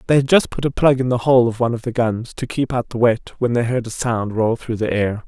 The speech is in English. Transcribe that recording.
They had just put a plug in the hull of one of the guns to keep out the wet when they heard a sound roll through the air.